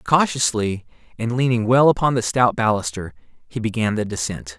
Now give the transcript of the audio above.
Cautiously, and leaning well upon the stout baluster, he began the descent.